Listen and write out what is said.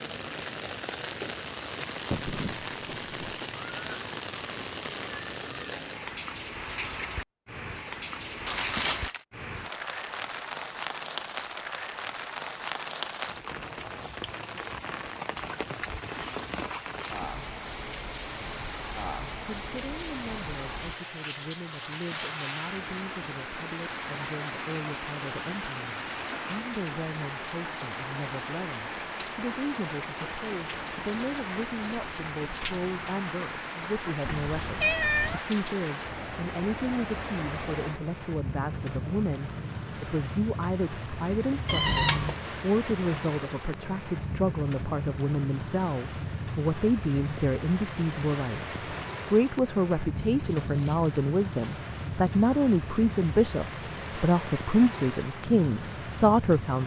Considering the number of educated women that lived in the latter days of the Republic and during the earlier part of the Empire, and their well-known culture and love of learning, it is reasonable to suppose that they may have written much in both prose and verse, of which we have no record. The truth is, when anything was achieved for the intellectual advancement of women, it was due either to private instruction or to the result of a protracted struggle on the part of women themselves for what they deemed their indefeasible rights. Great was her reputation for knowledge and wisdom, that not only priests and bishops, but also princes and kings sought her counsel